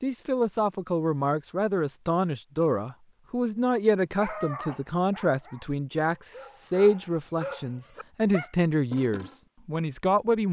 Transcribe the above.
These philosophical remarks rather astonished Dora, who was not yet accustomed to the contrast between Jack's sage reflections and his tender years. "When he's got what he